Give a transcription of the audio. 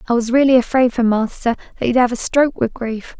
I was really afraid for Master that he'd have a stroke with grief.